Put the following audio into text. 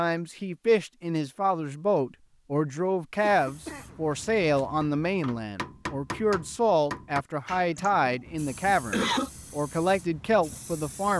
Sometimes he fished in his father's boat, or drove calves for sale on the mainland, or cured salt after high tide in the caverns, or collected kelp for the farmers.